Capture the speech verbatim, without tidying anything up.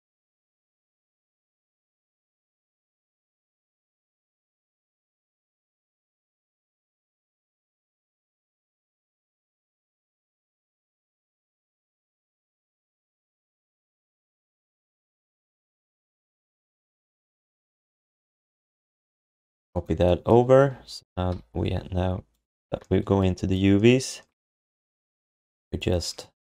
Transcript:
Copy that over. So now we now that we go into the U Vs, we just